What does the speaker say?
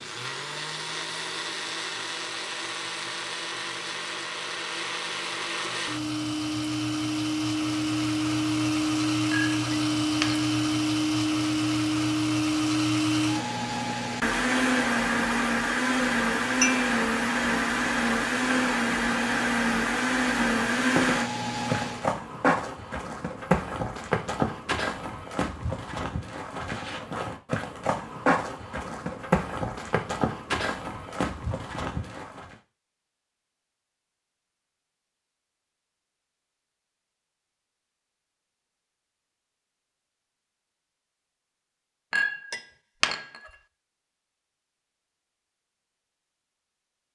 (no speech)